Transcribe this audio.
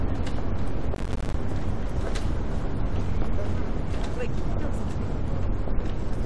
(no speech)